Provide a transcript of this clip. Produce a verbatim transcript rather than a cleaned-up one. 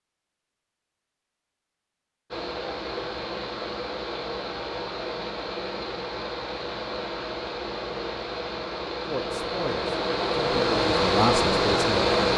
Sports, sports. Lots of sports.